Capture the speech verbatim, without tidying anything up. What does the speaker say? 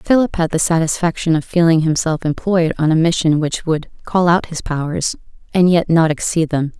Philip had the satisfaction of feeling himself employed on a mission which would call out his powers, and yet not exceed them.